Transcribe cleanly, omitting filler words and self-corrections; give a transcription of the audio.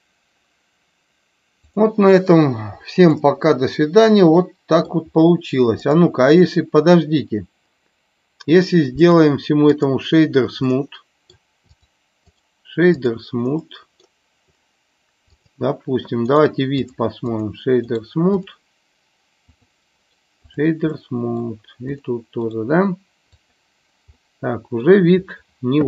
Вот на этом всем пока, до свидания. Вот так вот получилось. А ну-ка, а если, подождите. Если сделаем всему этому шейдер смут. Допустим, давайте вид посмотрим. Шейдер смут. И тут тоже, да? Так, уже вид не